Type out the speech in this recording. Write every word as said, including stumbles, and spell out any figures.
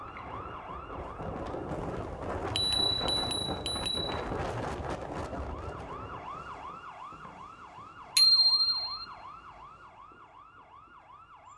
(no speech)